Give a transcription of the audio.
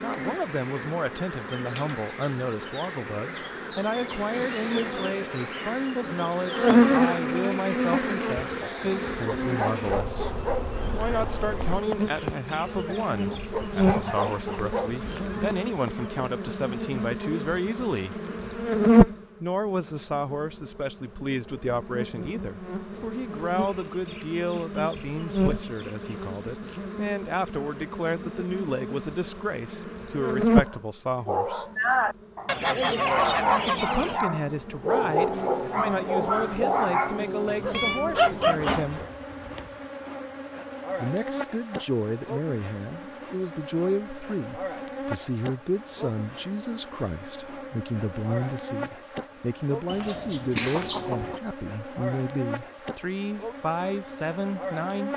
Not one of them was more attentive than the humble, unnoticed Wogglebug, and I acquired in this way a fund of knowledge that I will myself confess is simply marvelous. Why not start counting at half of 1? Asked the Sawhorse abruptly. Then anyone can count up to 17 by 2s very easily. Nor was the Sawhorse especially pleased with the operation either, for he growled a good deal about being butchered, as he called it, and afterward declared that the new leg was a disgrace to a respectable Sawhorse. If the Pumpkinhead is to ride, why not use one of his legs to make a leg for the horse that carries him? The next good joy that Mary had, it was the joy of 3, to see her good son, Jesus Christ, making the blind to see. Making the blind to see, good Lord, and happy we may be. 3, 5, 7, 9...